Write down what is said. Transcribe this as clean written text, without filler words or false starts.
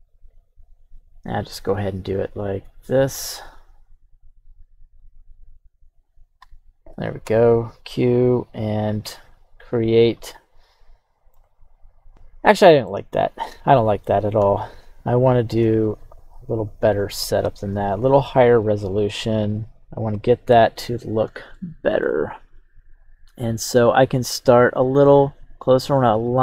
I'll just go ahead and do it like this. There we go. Q and create. Actually, I didn't like that. I don't like that at all. I want to do a little better setup than that. A little higher resolution. I want to get that to look better. And so I can start a little closer on a line.